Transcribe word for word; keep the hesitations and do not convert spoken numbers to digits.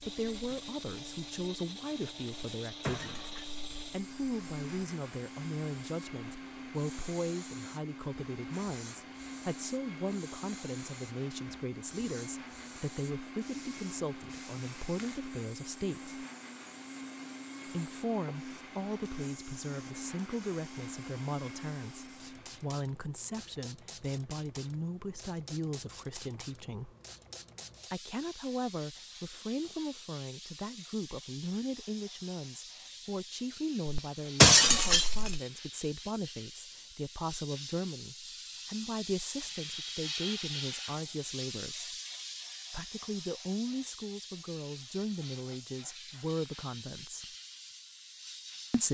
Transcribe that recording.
But there were others who chose a wider field for their activities, and who, by reason of their unerring judgment, well-poised and highly cultivated minds, had so won the confidence of the nation's greatest leaders that they were frequently consulted on important affairs of state. In form, all the plays preserve the simple directness of their model Terence, while in conception they embody the noblest ideals of Christian teaching. I cannot, however, refrain from referring to that group of learned English nuns who are chiefly known by their love and correspondence with Saint Boniface, the Apostle of Germany, and by the assistance which they gave him in his arduous labors. Practically the only schools for girls during the Middle Ages were the convents.